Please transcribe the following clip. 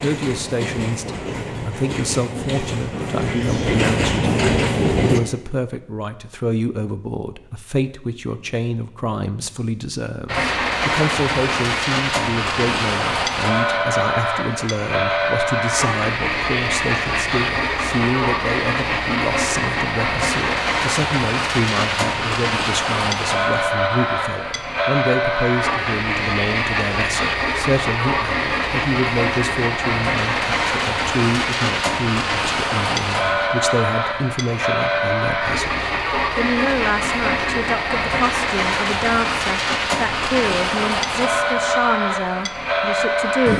Go to your station instantly and think yourself fortunate that I do not denounce you today. It was a perfect right to throw you overboard, a fate which your chain of crimes fully deserves. The consultation seemed to be of great moment, and, as I afterwards learned, was to decide what course they should steer, seeing that they evidently lost sight of their pursuer. The second mate, whom I have already described as a rough and brutal fellow, one day proposed to him to remain to their vessel, certain, he added, that he would make his fortune by the capture of 2, if not 3, extra Indian men, which they had information of on their passage. Then you know last night she adopted the costume of a dancer of that period named Ziska Sharmazel. What is it to do?